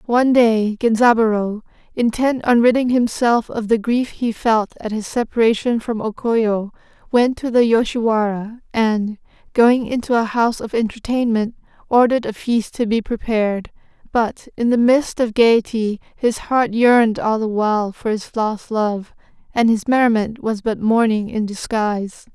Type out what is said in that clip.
One day, Genzaburo, intent on ridding himself of the grief he felt at his separation from Okoyo, went to the Yoshiwara and, going into a house of entertainment, ordered a feast to be prepared. But in the midst of gaiety, his heart yearned all the while for his lost love, and his merriment was but mourning in disguise.